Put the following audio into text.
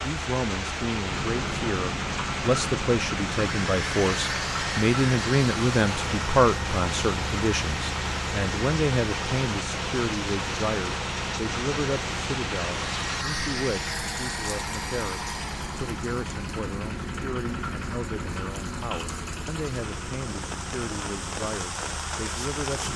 These Romans, being in great fear, lest the place should be taken by force, made an agreement with them to depart upon certain conditions. And when they had obtained the security they desired, they delivered up the citadel, into which the people of Machaerus put a garrison for their own security and held it in their own power. When they had obtained the security they desired, they delivered up